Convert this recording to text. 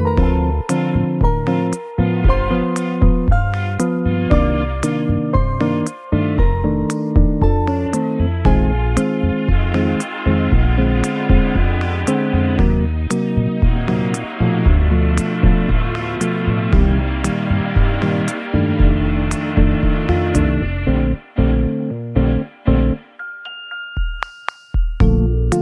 (no speech)